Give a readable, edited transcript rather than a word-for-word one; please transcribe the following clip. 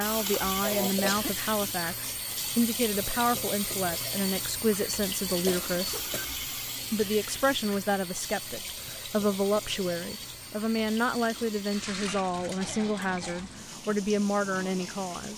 The eye, and the mouth of Halifax indicated a powerful intellect and an exquisite sense of the ludicrous. But the expression was that of a skeptic, of a voluptuary, of a man not likely to venture his all on a single hazard, or to be a martyr in any cause.